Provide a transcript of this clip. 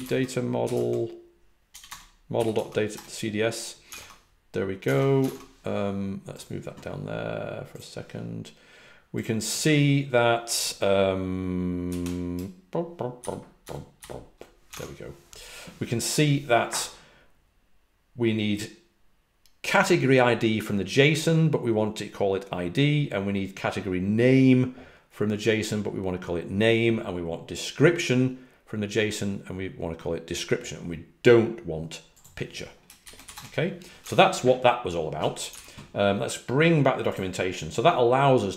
data model.data.cds. There we go. Let's move that down there for a second. We can see that, there we go. We can see that we need category ID from the JSON, but we want to call it ID, and we need category name from the JSON, but we want to call it name, and we want description from the JSON, and we want to call it description, and we don't want picture. Okay, so that's what that was all about. Let's bring back the documentation. So that allows us